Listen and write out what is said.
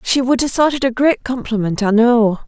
She would have thought it a great compliment, I know.